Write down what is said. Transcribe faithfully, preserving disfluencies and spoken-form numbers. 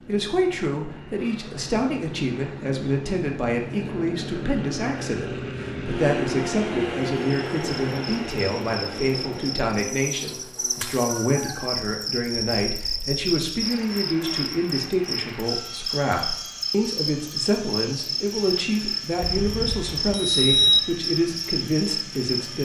It is quite true that each astounding achievement has been attended by an equally stupendous accident, but that is accepted as a mere coincidental detail by the faithful Teutonic nation. A strong wind caught her during the night, and she was speedily reduced to indistinguishable scrap. Means of its semblance, it will achieve that universal supremacy which it is convinced is its